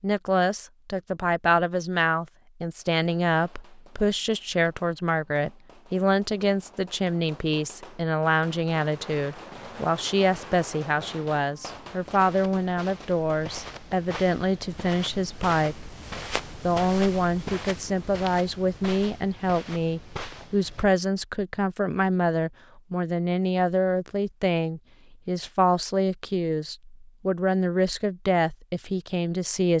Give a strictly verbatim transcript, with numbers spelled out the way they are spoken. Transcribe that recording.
Nicholas took the pipe out of his mouth and, standing up, pushed his chair towards Margaret. He leant against the chimney-piece in a lounging attitude, while she asked Bessie how she was. Her father went out of doors, evidently to finish his pipe. The only one who could sympathize with me and help me, whose presence could comfort my mother more than any other earthly thing, is falsely accused, would run the risk of death if he came to see